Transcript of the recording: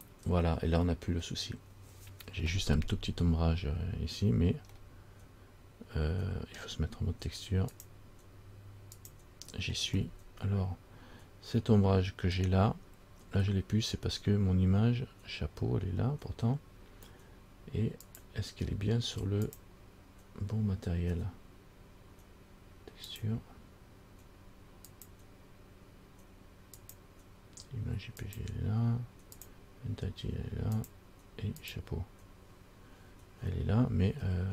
Voilà, et là on n'a plus le souci. J'ai juste un tout petit ombrage ici, mais il faut se mettre en mode texture. J'y suis. Alors, cet ombrage que j'ai là je l'ai plus, c'est parce que mon image chapeau, elle est là pourtant. Et est-ce qu'elle est bien sur le bon matériel? Texture. Image JPG elle est là. Entity elle est là. Et chapeau. Elle est là, mais